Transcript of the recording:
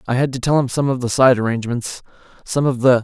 I had to tell him some of the side arrangements, some of the